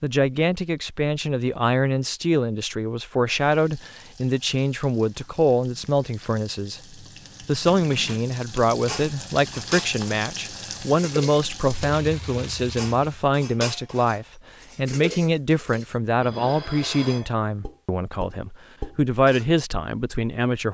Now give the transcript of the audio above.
The gigantic expansion of the iron and steel industry was foreshadowed in the change from wood to coal in the smelting furnaces. The sewing machine had brought with it, like the friction match, one of the most profound influences in modifying domestic life, and making it different from that of all preceding time, one called him, who divided his time between amateur